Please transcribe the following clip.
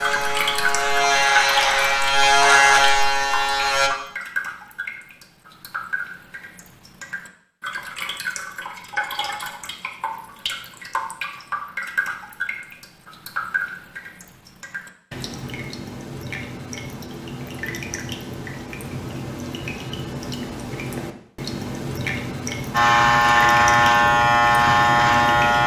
(no speech)